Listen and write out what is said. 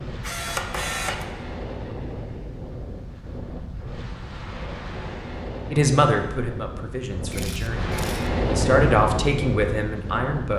And his mother put him up provisions for the journey. He started off taking with him an iron bow